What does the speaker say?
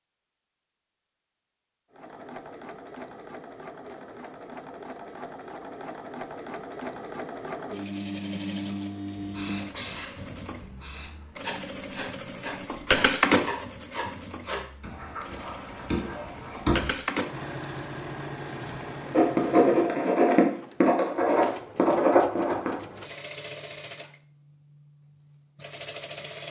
(no speech)